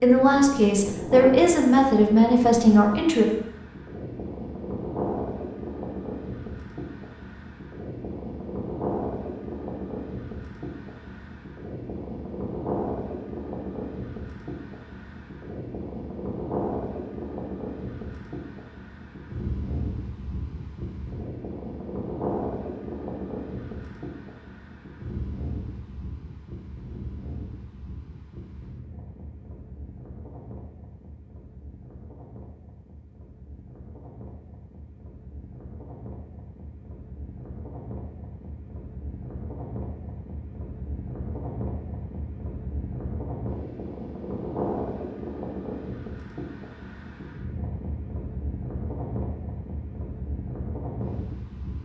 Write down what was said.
In the last case, there is a method of manifesting our interest.